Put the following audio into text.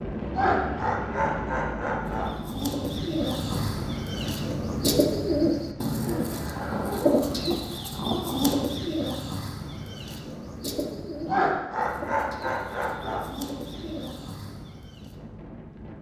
(no speech)